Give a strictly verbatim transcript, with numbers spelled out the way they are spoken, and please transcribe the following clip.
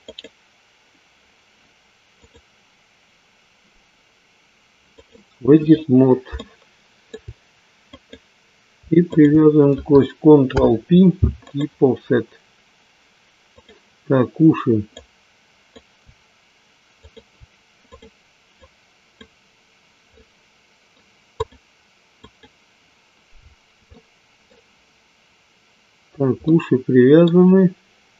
в Edit Mode и привязываем сквозь контрол пи и Offset. Так, уши. Так, уши привязаны.